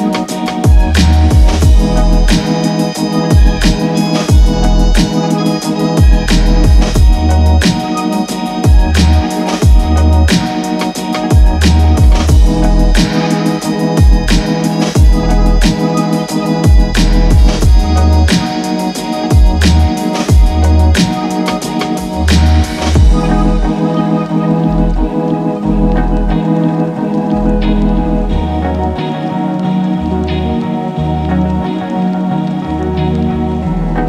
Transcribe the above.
(no speech)